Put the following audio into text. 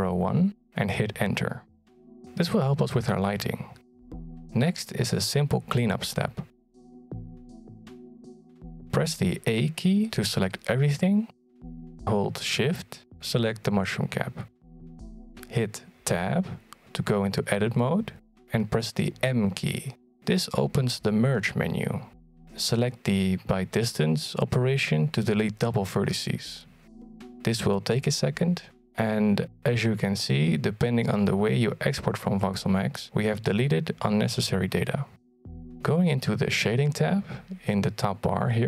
01 and hit enter. This will help us with our lighting. Next is a simple cleanup step. Press the A key to select everything. Hold Shift, select the mushroom cap. Hit Tab to go into edit mode and press the M key. This opens the merge menu. Select the by distance operation to delete double vertices. This will take a second, and as you can see, depending on the way you export from Voxelmax, we have deleted unnecessary data. Going into the shading tab in the top bar here,